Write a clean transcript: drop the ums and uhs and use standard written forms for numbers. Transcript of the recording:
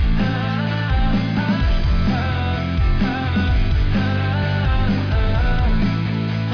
(no speech)